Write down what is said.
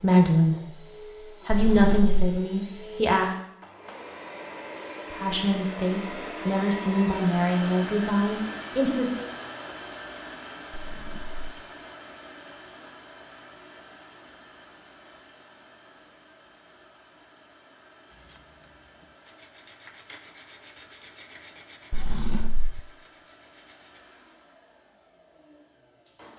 Magdalene, have you nothing to say to me? He asked, passion in his face, never seen by Marian Leslie's eyes, into the...